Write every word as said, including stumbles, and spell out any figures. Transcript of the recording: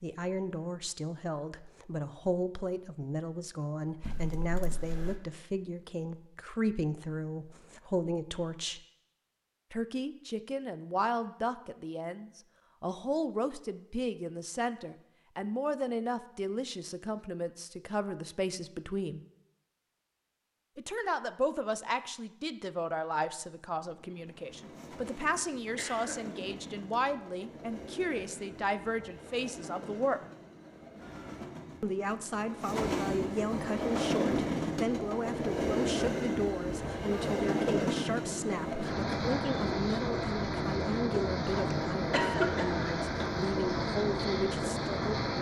The iron door still held, but a whole plate of metal was gone, and now as they looked, a figure came creeping through, holding a torch. Turkey, chicken, and wild duck at the ends, a whole roasted pig in the center, and more than enough delicious accompaniments to cover the spaces between. It turned out that both of us actually did devote our lives to the cause of communication, but the passing years saw us engaged in widely and curiously divergent phases of the work. The outside followed by a yell cut and short, then blow after blow shook the doors until there came a sharp snap, a clinking of metal and a triangular bit of iron fell inwards, leaving a hole through which it struggled